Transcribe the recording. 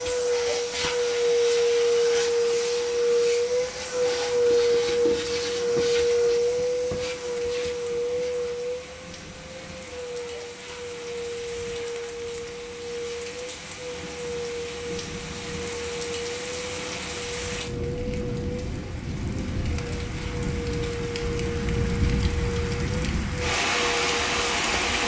(no speech)